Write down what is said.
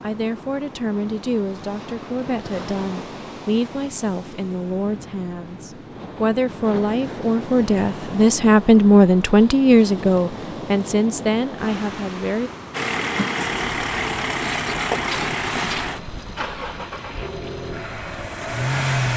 I therefore determined to do as Dr. Corbet had done, leave myself in the Lord's hands. Whether for life or for death, this happened more than 20 years ago, and since then I have had very